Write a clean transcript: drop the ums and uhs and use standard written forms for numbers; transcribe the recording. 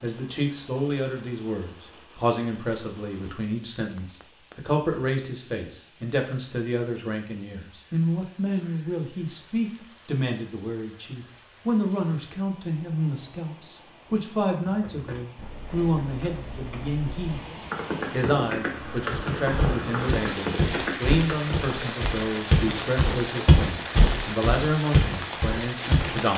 As the chief slowly uttered these words, pausing impressively between each sentence, the culprit raised his face, in deference to the other's rank and years. "In what manner will he speak?" demanded the wary chief. "When the runners count to him the scalps, which 5 nights ago grew on the heads of the Yankees." His eye, which was contracted within the bandage, gleamed on the persons of those whose breath was his friend, and the latter emotion, for an instant, predominated.